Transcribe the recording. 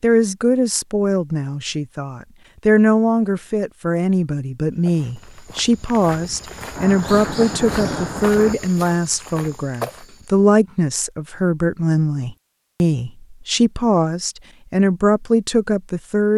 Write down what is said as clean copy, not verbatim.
They're as good as spoiled now, she thought. They're no longer fit for anybody but me. She paused and abruptly took up the third and last photograph, the likeness of Herbert Linley. She paused and abruptly took up the third